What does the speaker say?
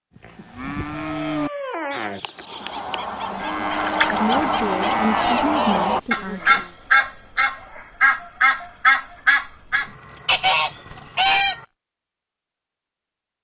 As Lord George and his company of knights and archers